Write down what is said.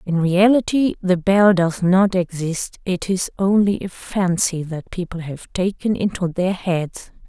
In reality, the bear does not exist. It is only a fancy that people have taken into their heads.